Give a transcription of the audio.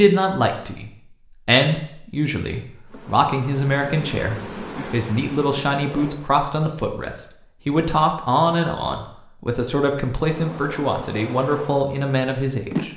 did not like tea, and, usually, rocking his American chair, his neat little shiny boots crossed on the footrest, he would talk on and on, with a sort of complacent virtuosity wonderful in a man of his age.